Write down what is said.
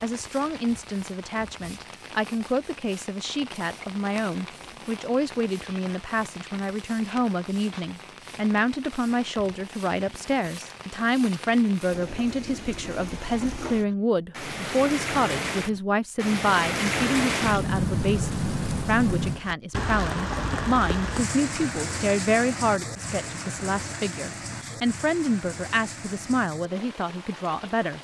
As a strong instance of attachment, I can quote the case of a she-cat of my own, which always waited for me in the passage when I returned home of an evening, and mounted upon my shoulder to ride upstairs, the time when Frendenberger painted his picture of the peasant clearing wood before his cottage with his wife sitting by and feeding her child out of a basin, round which a cat is prowling. Mine, his new pupil, stared very hard at the sketch of this last figure, and Frendenberger asked with a smile whether he thought he could draw a better.